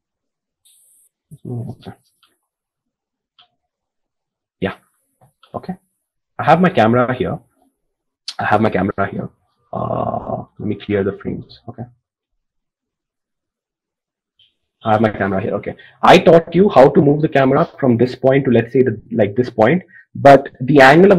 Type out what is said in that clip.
Okay. Yeah. Okay. I have my camera here. Let me clear the frames. Okay. I have my camera here. Okay. I taught you how to move the camera from this point to, let's say, like this point, but the angle of